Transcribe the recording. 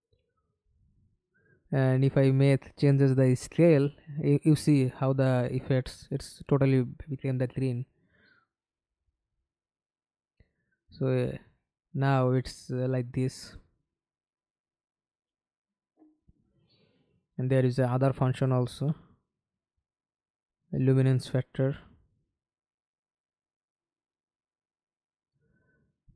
And if I math changes the scale, you see how the effects, it's totally became the green. So now it's like this. And there is another function also, luminance factor.